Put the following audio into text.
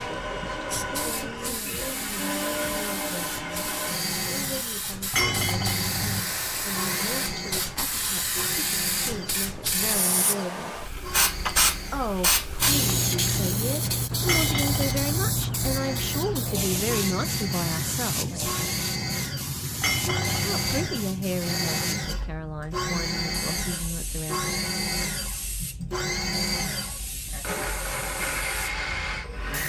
Oh, please do stay here. We want to go very much, and I'm sure we could be very nicely by ourselves. How pretty your hair is, said Caroline, winding the glossy ringlets around her.